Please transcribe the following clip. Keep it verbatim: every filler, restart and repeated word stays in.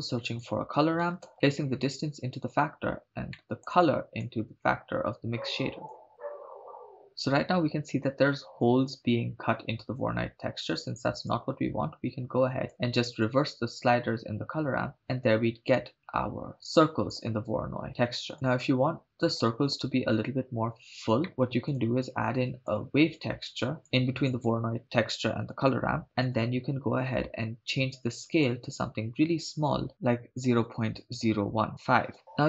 searching for a color ramp, placing the distance into the factor and the color into the factor of the mix shader. So right now we can see that there's holes being cut into the Voronite texture. Since that's not what we want, we can go ahead and just reverse the sliders in the color ramp, and there we get our circles in the Voronite texture. Now if you want the circles to be a little bit more full, what you can do is add in a wave texture in between the Voronite texture and the color ramp, and then you can go ahead and change the scale to something really small like zero point zero one five. Now